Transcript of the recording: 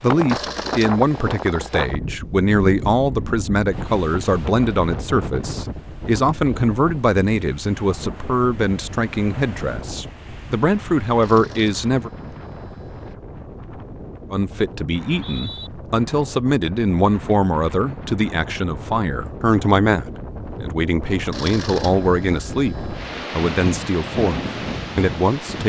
The leaf, in one particular stage, when nearly all the prismatic colors are blended on its surface, is often converted by the natives into a superb and striking headdress. The breadfruit, however, is never unfit to be eaten until submitted in one form or other to the action of fire. Turned to my mat, and waiting patiently until all were again asleep, I would then steal forth, and at once take